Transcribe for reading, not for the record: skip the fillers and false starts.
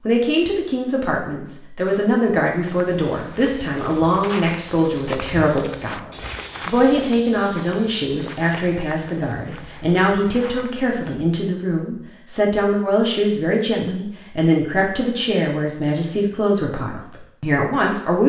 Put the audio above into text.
When they came to the king's apartments, there was another guard before the door, this time a long-necked soldier with a terrible scowl. The boy had taken off his own shoes after he passed the guard, and now he tiptoed carefully into the room, set down the royal shoes very gently, and then crept to the chair where His Majesty's clothes were piled. "Here at once, or will